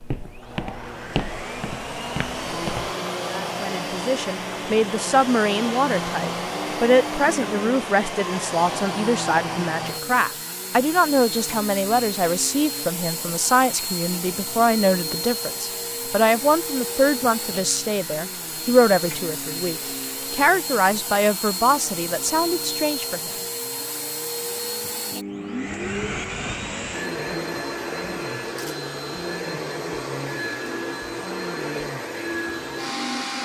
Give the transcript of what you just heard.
When in position, made the submarine watertight, but at present the roof rested in slots on either side of the magic craft. I do not know just how many letters I received from him from the science community before I noted the difference, but I have one from the 3rd month of his stay there. He wrote every 2 or 3 weeks, characterized by a verbosity that sounded strange for him.